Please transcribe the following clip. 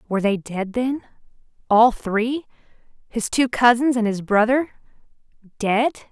Were they dead then? All three? His 2 cousins and his brother? Dead?